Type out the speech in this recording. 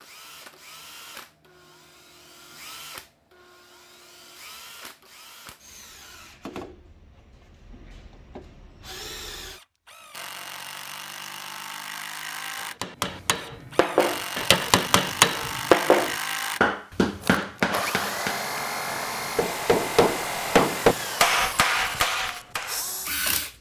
(no speech)